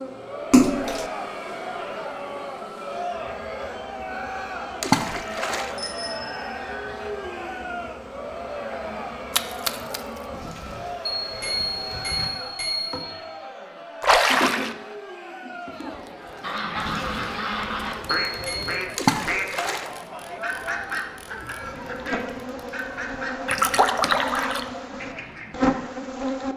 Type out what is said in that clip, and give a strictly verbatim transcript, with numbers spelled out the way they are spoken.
(no speech)